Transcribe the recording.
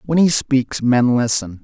When he speaks, men listen.